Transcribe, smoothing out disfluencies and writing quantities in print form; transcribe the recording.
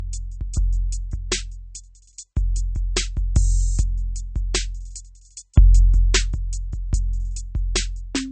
(no speech)